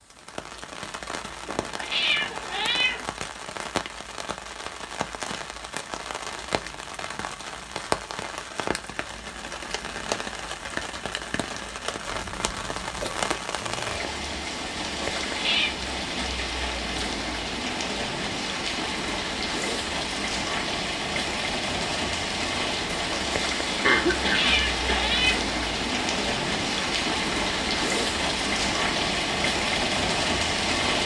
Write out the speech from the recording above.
(no speech)